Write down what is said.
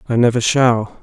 I never shall.